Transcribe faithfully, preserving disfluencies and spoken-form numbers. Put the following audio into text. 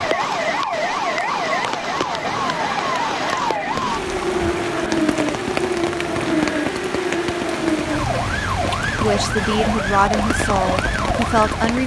Wish the deed had wrought in his soul. He felt unredeemed.